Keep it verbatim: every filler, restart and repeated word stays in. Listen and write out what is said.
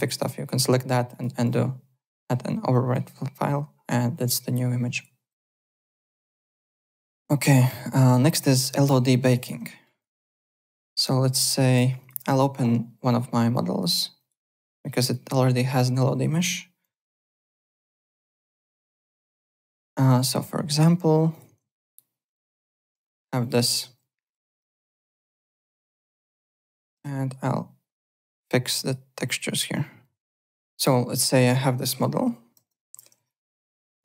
fix stuff, you can select that and undo, add an overwrite file, and that's the new image. Okay, uh, next is L O D baking. So let's say I'll open one of my models because it already has an L O D mesh. Uh, so for example, I have this. And I'll fix the textures here. So let's say I have this model.